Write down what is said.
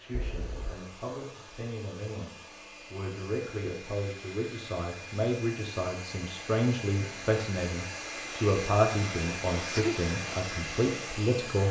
constitution and the public opinion of England were directly opposed to regicide made regicide seem strangely fascinating to a party bent on affecting a complete political